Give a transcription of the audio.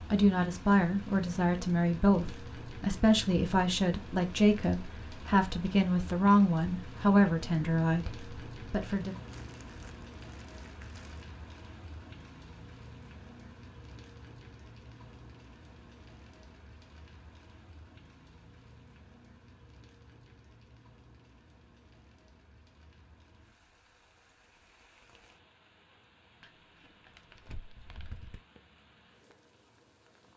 I do not aspire or desire to marry both, especially if I should, like Jacob, have to begin with the wrong one, however tender-eyed. But for